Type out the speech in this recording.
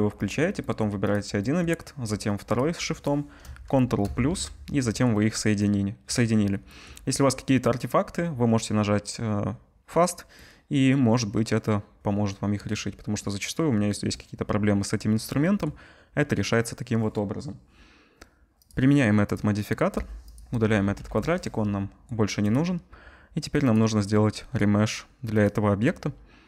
Вы его включаете, потом выбираете один объект, затем второй с шифтом, Ctrl+, и затем вы их соединили. Если у вас какие-то артефакты, вы можете нажать Fast, и, может быть, это поможет вам их решить, потому что зачастую у меня есть какие-то проблемы с этим инструментом, это решается таким вот образом. Применяем этот модификатор, удаляем этот квадратик, он нам больше не нужен, и теперь нам нужно сделать ремеш для этого объекта.